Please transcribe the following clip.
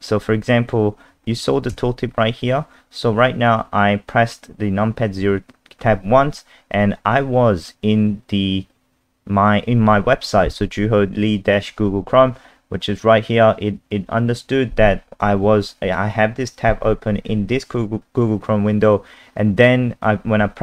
So for example, you saw the tooltip right here. So right now I pressed the numpad 0 tab once, and I was in my website, so juholi-Google Chrome, which is right here. It understood that I have this tab open in this Google Chrome window, and then when I